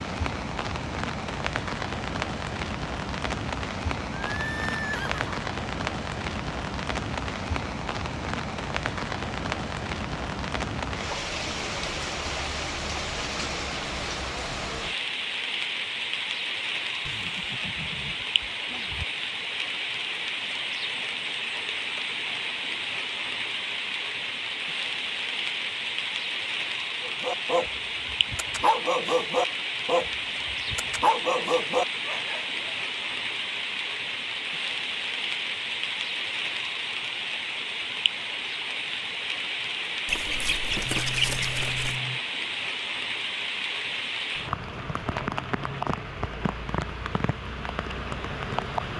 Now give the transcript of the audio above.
(no speech)